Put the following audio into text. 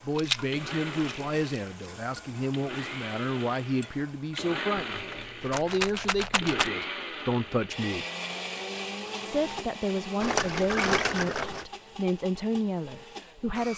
Boys begged him to apply his antidote, asking him what was the matter and why he appeared to be so frightened. But all the answer they could get was, "Don't touch me." Said that there was once a very rich merchant named Antoniello, who had a